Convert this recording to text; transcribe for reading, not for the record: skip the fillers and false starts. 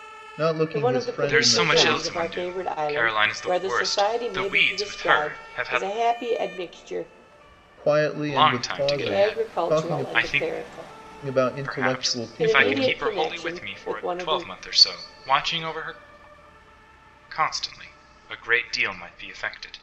Not looking his friend. There's so much else I do. Caroline is the worst. The weeds with her have had a happy admixture. Quietly and with pauses, talking about intellectual people. If I could keep her wholly with me for a 12-month or so, watching over her constantly, a great deal might be effected.